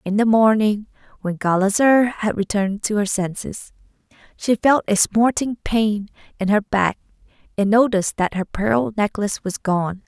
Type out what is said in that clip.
In the morning, when Gulizar had returned to her senses, she felt a smarting pain in her back and noticed that her pearl necklace was gone.